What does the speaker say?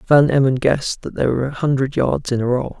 Van Emmen guessed that they were 100 yards in a roll.